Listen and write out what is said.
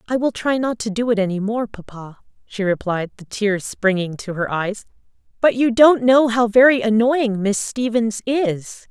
"I will try not to do it any more, Papa," she replied, the tears springing to her eyes. "But you don't know how very annoying Miss Stevens is,"